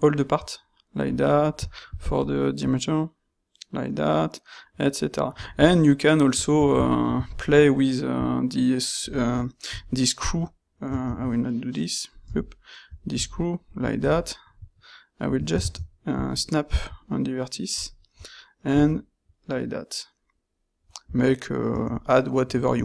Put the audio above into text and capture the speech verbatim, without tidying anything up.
all the part, like that, for the dimension, like that, et cetera. And you can also uh, play with uh, the uh, the screw. Uh, I will not do this. Oop. The screw like that. I will just uh, snap on the vertex and like that. Make uh, add whatever you